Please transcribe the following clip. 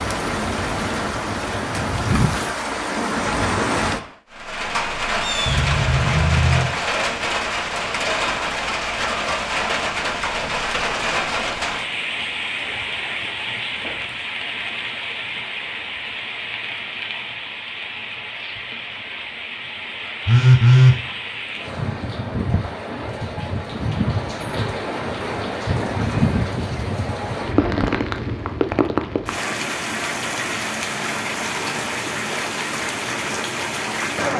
(no speech)